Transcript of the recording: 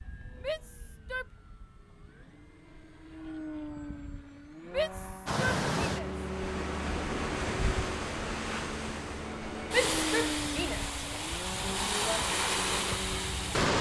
(no speech)